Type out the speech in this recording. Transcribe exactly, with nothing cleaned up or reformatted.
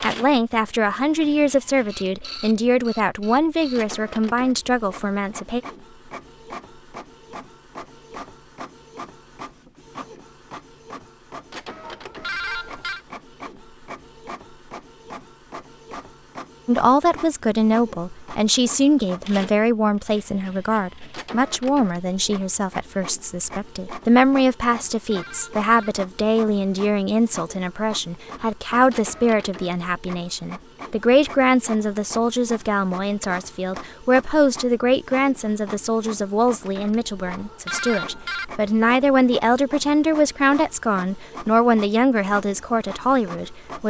at length after a hundred years of servitude, endured without one vigorous or combined struggle for emancipation. And all that was good and noble, and she soon gave him a very warm place in her regard, much warmer than she herself at first suspected. The memory of past defeats, the habit of daily enduring insult and oppression, had cowed the spirit of the unhappy nation. The great-grandsons of the soldiers of Galmoy and Sarsfield were opposed to the great-grandsons of the soldiers of Wolseley and Mitchelburn of Stewart, but neither when the elder pretender was crowned at Scone, nor when the younger held his court at Holyrood, was